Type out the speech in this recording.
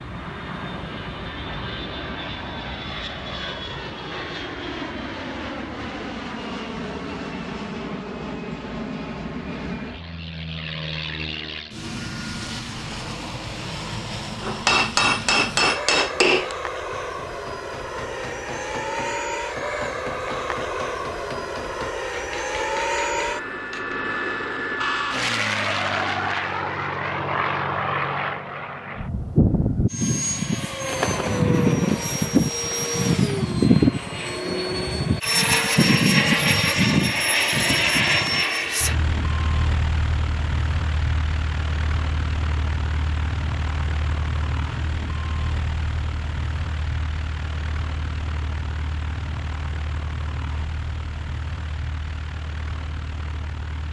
(no speech)